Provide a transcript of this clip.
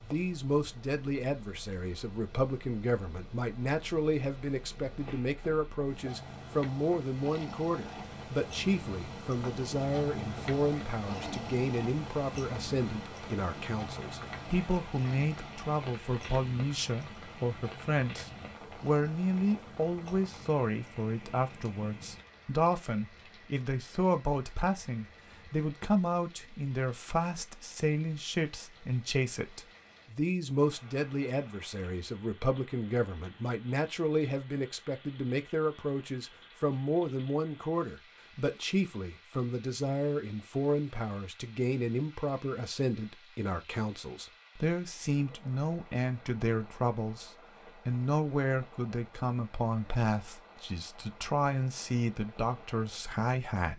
These most deadly adversaries of Republican government might naturally have been expected to make their approaches from more than one quarter, but chiefly from the desire in foreign powers to gain an improper ascendant in our councils. People who made trouble for Polynesia or her friends were nearly always sorry for it afterwards, and often, if they saw a boat passing, they would come out in their fast-sailing ships and chase it. These most deadly adversaries of Republican government might naturally have been expected to make their approaches from more than one quarter, but chiefly from the desire in foreign powers to gain an improper ascendant in our councils. There seemed no end to their troubles, and nowhere could they come upon passages to try and see the doctor's high hat.